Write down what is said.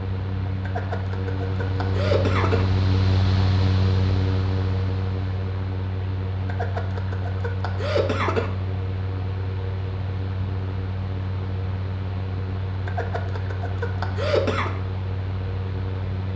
(no speech)